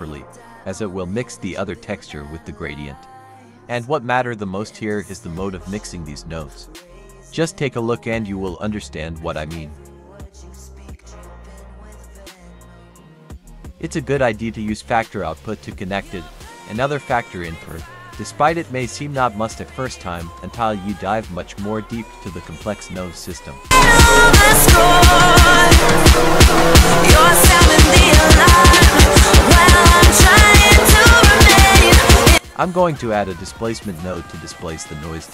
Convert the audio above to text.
properly, as it will mix the other texture with the gradient. And what matters the most here is the mode of mixing these notes. Just take a look and you will understand what I mean. It's a good idea to use factor output to connect it, another factor input, despite it may seem not must at first time until you dive much more deep to the complex node system. I'm going to add a displacement node to displace the noise.